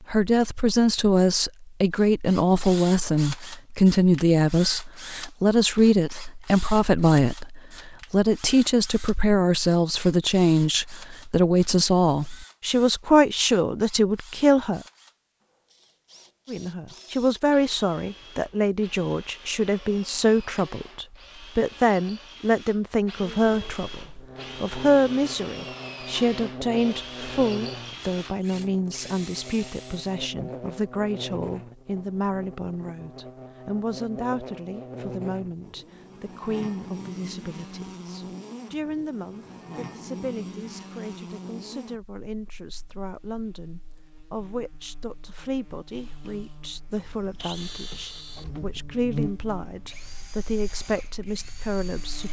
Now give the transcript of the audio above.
Her death presents to us a great and awful lesson, continued the abbess. Let us read it and profit by it. Let it teach us to prepare ourselves for the change that awaits us all. She was quite sure that it would kill her. She was very sorry that Lady George should have been so troubled. But then let them think of her trouble, of her misery. She had obtained full, though by no means undisputed, possession of the great hall in the Marylebone Road, and was undoubtedly, for the moment, the queen of the Disabilities. During the month, the Disabilities created a considerable interest throughout London, of which Dr. Fleabody reaped the full advantage, which clearly implied that he expected Mr. Curelopes to